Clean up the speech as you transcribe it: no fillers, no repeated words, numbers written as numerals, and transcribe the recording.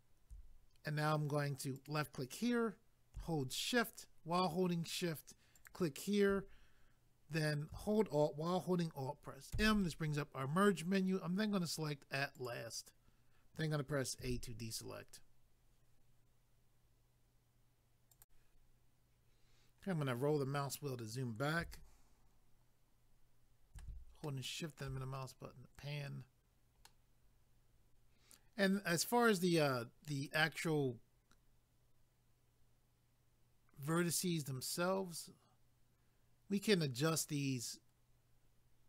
And now I'm going to left click here, hold shift. While holding shift, click here, then hold alt. While holding alt, press M. This brings up our merge menu. I'm then going to select at last. Then I'm going to press A to deselect. Okay, I'm going to roll the mouse wheel to zoom back. Holding shift, then I'm in the mouse button to pan. And as far as the actual vertices themselves, we can adjust these